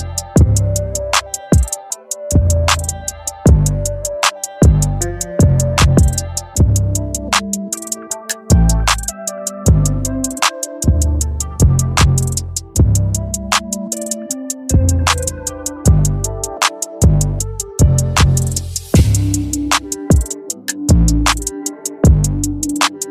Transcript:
(no speech)